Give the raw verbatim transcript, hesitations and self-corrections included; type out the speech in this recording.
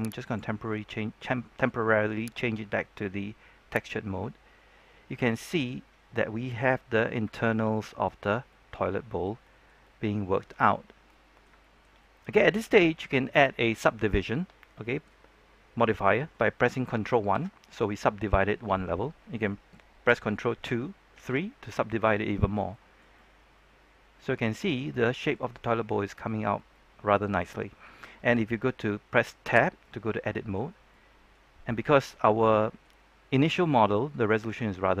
I'm just going to temporarily change, temporarily change it back to the textured mode. You can see that we have the internals of the toilet bowl being worked out. Okay, at this stage you can add a subdivision, okay, modifier by pressing control one. So we subdivided one level. You can press control two, three to subdivide it even more. So you can see the shape of the toilet bowl is coming out rather nicely. And if you go to press tab to go to edit mode, and because our initial model, the resolution is rather